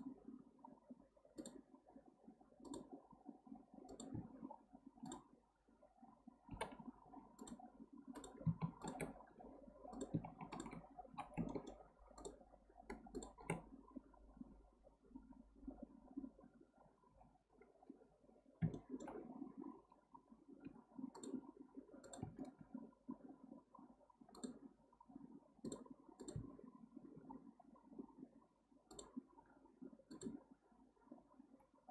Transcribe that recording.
(no speech)